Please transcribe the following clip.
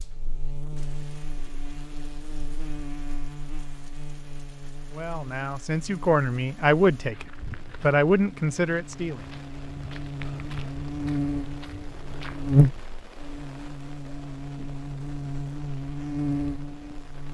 Well, now, since you cornered me, I would take it, but I wouldn't consider it stealing.